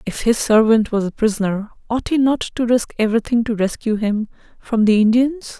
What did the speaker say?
If his servant was a prisoner, ought he not to risk everything to rescue him from the Indians?